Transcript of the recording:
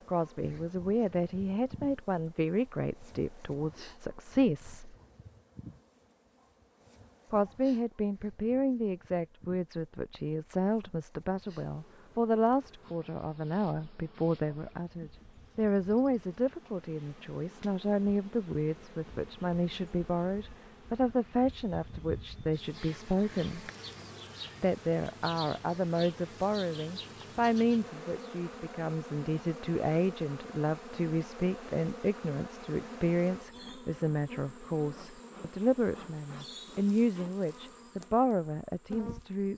Crosby was aware that he had made one very great step towards success. Crosby had been preparing the exact words with which he assailed Mr. Butterwell for the last quarter of an hour before they were uttered. There is always a difficulty in the choice, not only of the words with which money should be borrowed, but of the fashion after which they should be spoken. That there are other modes of borrowing, by means of which youth becomes indebted to age, and love to respect, and ignorance to experience, is a matter of course. A deliberate manner, in using which the borrower attempts to